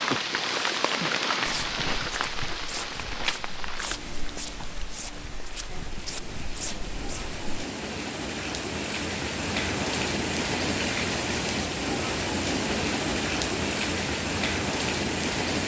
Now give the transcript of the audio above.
(no speech)